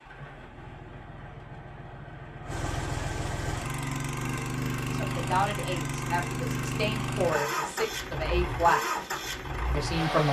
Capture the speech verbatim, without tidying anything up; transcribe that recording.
So the dotted eights after the sustained chord is the sixth of A flat. You're seeing from the